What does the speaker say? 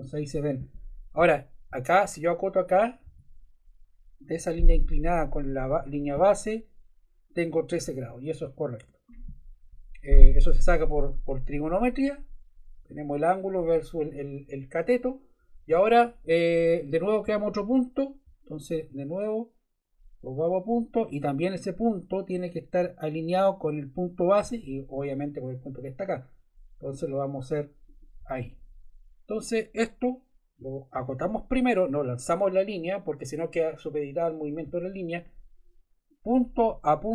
Entonces ahí se ven. Ahora, acá, si yo acoto acá, de esa línea inclinada con la línea base, tengo 13 grados, y eso es correcto. Eso se saca por trigonometría. Tenemos el ángulo versus el cateto. Y ahora, de nuevo creamos otro punto. Entonces, de nuevo, lo vamos a punto, y también ese punto tiene que estar alineado con el punto base, y obviamente con el punto que está acá. Entonces lo vamos a hacer ahí. Entonces esto lo acotamos primero, no lanzamos la línea, porque si no queda supeditada al movimiento de la línea, punto a punto.